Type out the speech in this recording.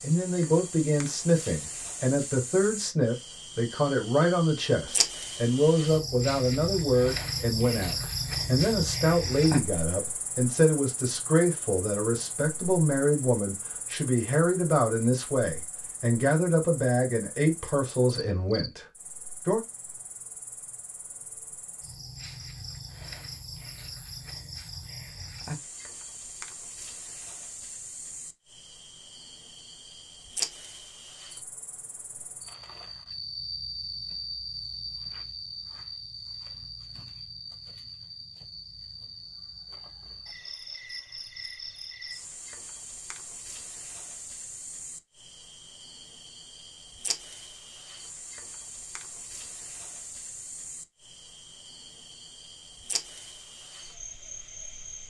And then they both began sniffing. And at the third sniff, they caught it right on the chest and rose up without another word and went out. And then a stout lady got up and said it was disgraceful that a respectable married woman should be harried about in this way, and gathered up a bag and 8 parcels and went. George?